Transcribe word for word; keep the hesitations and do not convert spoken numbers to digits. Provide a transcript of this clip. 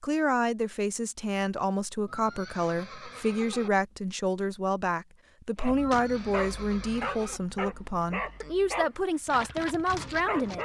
Clear-eyed, their faces tanned almost to a copper color, figures erect and shoulders well back, the Pony Rider boys were indeed wholesome to look upon. Use that pudding sauce. There was a mouse drowned in it.